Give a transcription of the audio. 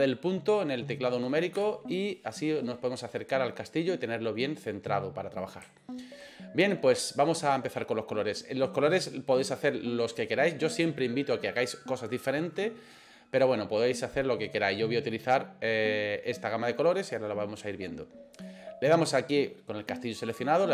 el punto en el teclado numérico y así nos podemos acercar al castillo y tenerlo bien centrado para trabajar. Bien, pues vamos a empezar con los colores. En los colores podéis hacer los que queráis. Yo siempre invito a que hagáis cosas diferentes, pero bueno, podéis hacer lo que queráis. Yo voy a utilizar esta gama de colores y ahora lo vamos a ir viendo. Le damos aquí con el castillo seleccionado.